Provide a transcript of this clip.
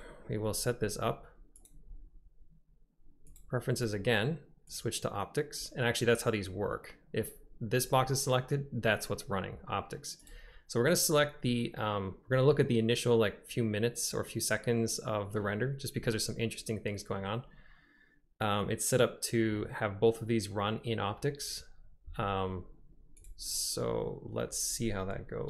We will set this up. Preferences again, switch to optics. And actually that's how these work. If this box is selected, that's what's running, optics. So we're going to select the, we're going to look at the initial like few minutes or a few seconds of the render, just because there's some interesting things going on. It's set up to have both of these run in optics. So let's see how that goes.